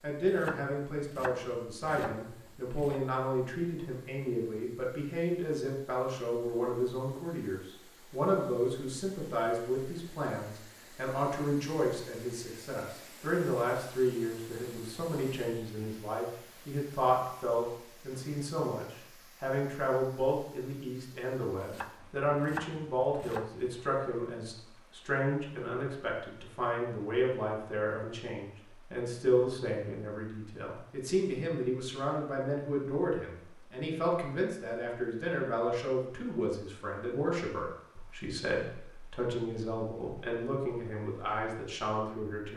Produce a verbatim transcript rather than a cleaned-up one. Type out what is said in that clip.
At dinner, having placed Balashov beside him, Napoleon not only treated him amiably, but behaved as if Balashov were one of his own courtiers, one of those who sympathized with his plans and ought to rejoice at his success. During the last three years, there had been so many changes in his life. He had thought, felt, and seen so much, having traveled both in the East and the West, that on reaching Bald Hills, it struck him as strange and unexpected to find the way of life there unchanged, and still the same in every detail. It seemed to him that he was surrounded by men who adored him, and he felt convinced that, after his dinner, Balashov too was his friend and worshipper, she said, touching his elbow and looking at him with eyes that shone through her tears.